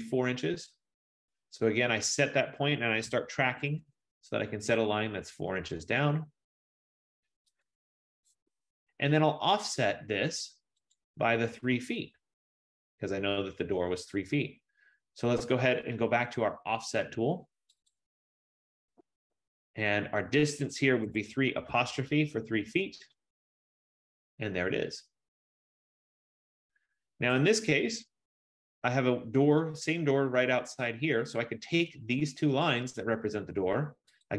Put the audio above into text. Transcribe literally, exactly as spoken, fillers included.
four inches. So again, I set that point and I start tracking so that I can set a line that's four inches down. And then I'll offset this by the three feet because I know that the door was three feet. So let's go ahead and go back to our offset tool. And our distance here would be three apostrophe for three feet. And there it is. Now in this case, I have a door, same door right outside here. So I could take these two lines that represent the door.